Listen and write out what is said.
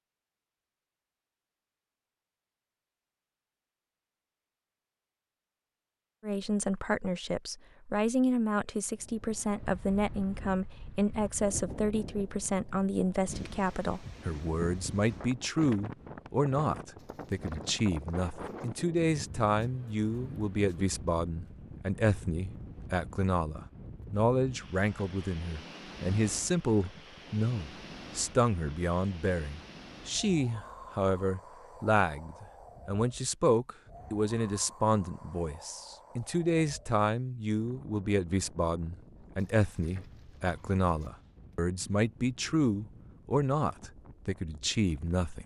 And partnerships, rising in amount to 60% of the net income in excess of 33% on the invested capital. Her words might be true or not. They could achieve nothing. In 2 days' time, you will be at Wiesbaden and Ethne at Glenalla. Knowledge rankled within her, and his simple no stung her beyond bearing. She, however, lagged, and when she spoke, it was in a despondent voice. In 2 days' time, you will be at Wiesbaden and Ethne at Glenalla. Words might be true or not. They could achieve nothing.